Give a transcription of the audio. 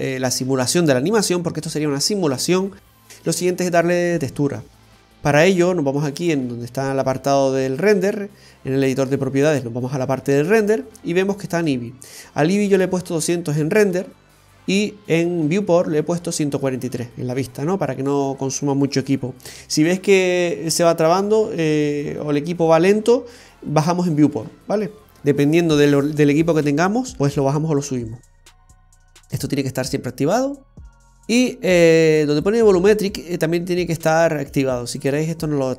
la simulación de la animación, porque esto sería una simulación, lo siguiente es darle textura. Para ello nos vamos aquí en donde está el apartado del render, en el editor de propiedades nos vamos a la parte del render y vemos que está en Eevee. Al Eevee yo le he puesto 200 en render y en viewport le he puesto 143 en la vista, ¿no? Para que no consuma mucho equipo. Si ves que se va trabando o el equipo va lento, bajamos en viewport, ¿vale? Dependiendo del equipo que tengamos, pues lo bajamos o lo subimos. Esto tiene que estar siempre activado. Y donde pone volumetric también tiene que estar activado. Si queréis esto no lo